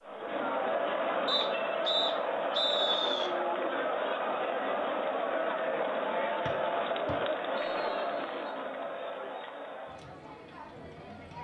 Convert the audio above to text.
(no speech)